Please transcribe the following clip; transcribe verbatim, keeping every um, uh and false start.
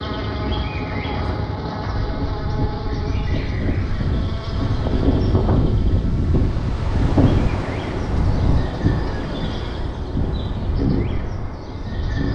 (no speech)